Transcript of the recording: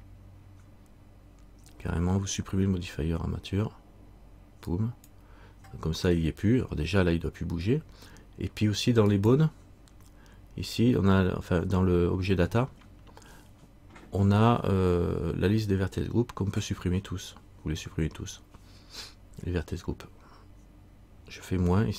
Carrément, vous supprimez le modifier armature. Boum. Comme ça, il n'y est plus. Alors déjà, là, il ne doit plus bouger. Et puis aussi dans les bones, ici, on a, enfin, dans le objet data, on a la liste des vertex group qu'on peut supprimer tous. Vous les supprimez tous. Les vertex group. Je fais moins ici.